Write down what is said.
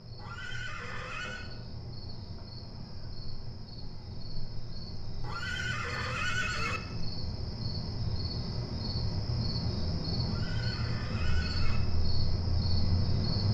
(no speech)